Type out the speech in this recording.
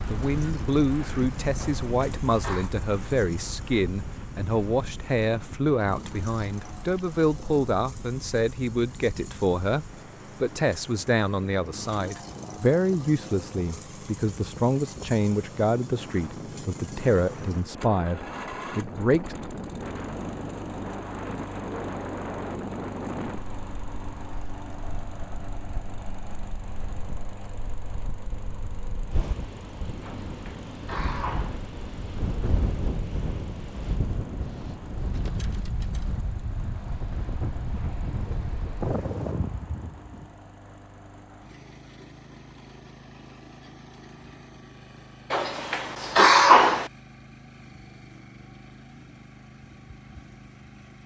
The wind blew through Tess's white muslin to her very skin, and her washed hair flew out behind. D'Urberville pulled up and said he would get it for her, but Tess was down on the other side. Very uselessly, because the strongest chain which guarded the street was the terror it had inspired. It raked